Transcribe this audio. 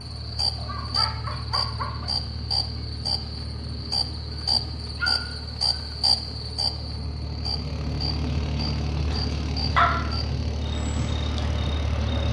(no speech)